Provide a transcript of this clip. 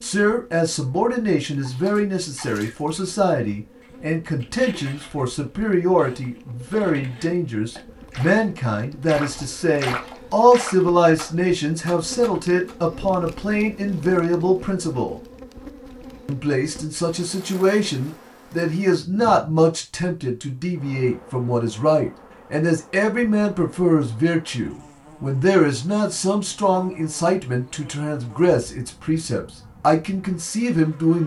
Sir, as subordination is very necessary for society, and contentions for superiority very dangerous, mankind, that is to say, all civilized nations have settled it upon a plain invariable principle. Placed in such a situation that he is not much tempted to deviate from what is right, and as every man prefers virtue, when there is not some strong incitement to transgress its precepts, I can conceive him doing